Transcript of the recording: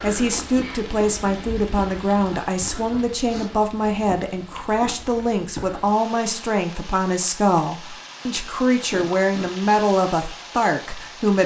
As he stooped to place my food upon the ground, I swung the chain above my head and crashed the lynx with all my strength upon his skull. A strange creature wearing the metal of a Thark, whom